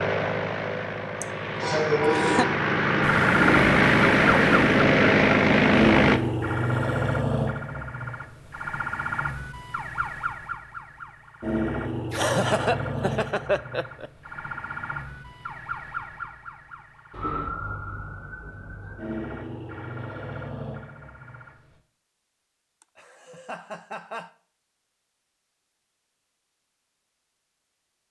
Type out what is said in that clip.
(no speech)